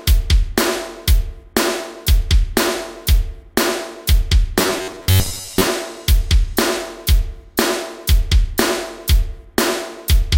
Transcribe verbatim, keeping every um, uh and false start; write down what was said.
(no speech)